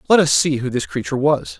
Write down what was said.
Let us see who this creature was.